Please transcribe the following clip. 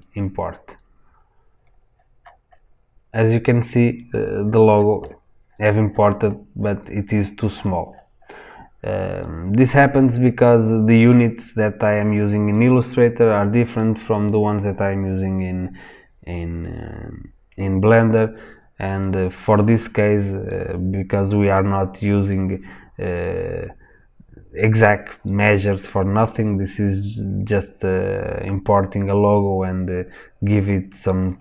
import. As you can see, the logo have imported, but it is too small. This happens because the units that I am using in Illustrator are different from the ones that I am using in Blender, and for this case, because we are not using exact measures for nothing, this is just importing a logo and give it some